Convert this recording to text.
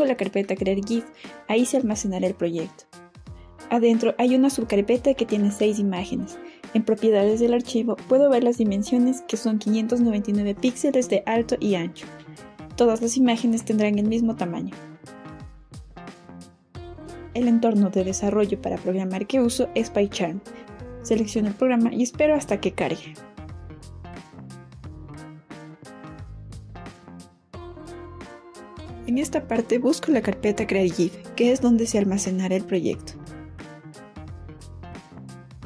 la carpeta Crear GIF, ahí se almacenará el proyecto. Adentro hay una subcarpeta que tiene 6 imágenes. En propiedades del archivo puedo ver las dimensiones, que son 599 píxeles de alto y ancho. Todas las imágenes tendrán el mismo tamaño. El entorno de desarrollo para programar que uso es PyCharm. Selecciono el programa y espero hasta que cargue. En esta parte busco la carpeta Crear GIF, que es donde se almacenará el proyecto.